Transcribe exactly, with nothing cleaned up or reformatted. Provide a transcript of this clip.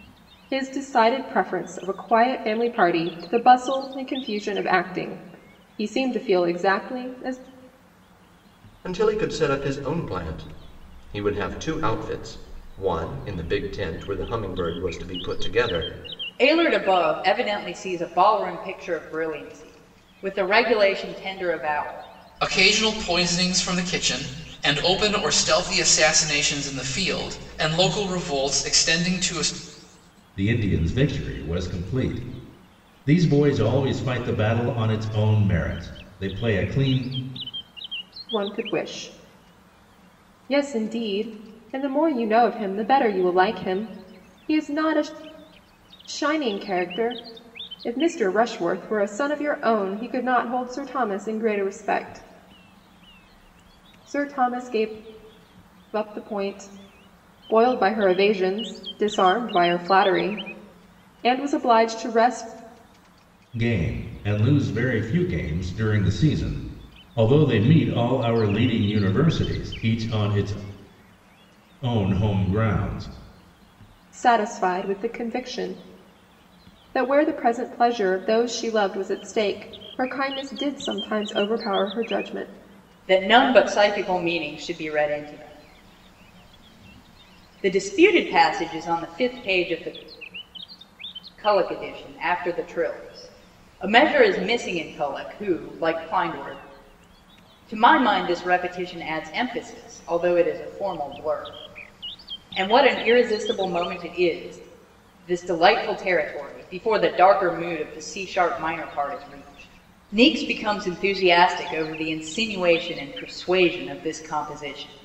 His decided preference of a quiet family party to the bustle and confusion of acting. He seemed to feel exactly as... Until he could set up his own plant. He would have two outfits, one in the big tent where the hummingbird was to be put together. Eilert above evidently sees a ballroom picture of brilliancy, with the regulation tender avowal. Occasional poisonings from the kitchen, and open or stealthy assassinations in the field, and local revolts extending to a... The Indians' victory was complete. These boys always fight the battle on its own merit. They play a clean... One could wish. Yes, indeed. And the more you know of him, the better you will like him. He is not a sh shining character. If Mister Rushworth were a son of your own, he could not hold Sir Thomas in greater respect. Sir Thomas gave up the point, spoiled by her evasions, disarmed by her flattery, and was obliged to rest game and lose very few games during the season. Although they meet all our leading universities, each on its own home grounds. Satisfied with the conviction that where the present pleasure of those she loved was at stake, her kindness did sometimes overpower her judgment. That none but psychical meaning should be read into them. The disputed passage is on the fifth page of the Kullak edition, after the trills. A measure is missing in Kullak, who, like Klindworth, to my mind this repetition adds emphasis, although it is a formal blur. And what an irresistible moment it is, this delightful territory, before the darker mood of the C-sharp minor part is reached. Niecks becomes enthusiastic over the insinuation and persuasion of this composition.